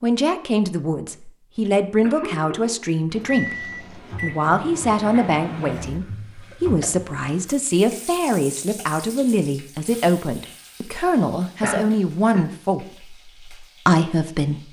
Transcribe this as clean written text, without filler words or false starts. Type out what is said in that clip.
When Jack came to the woods, he led Brindle Cow to a stream to drink. And while he sat on the bank waiting, he was surprised to see a fairy slip out of a lily as it opened. The Colonel has only one fault. I have been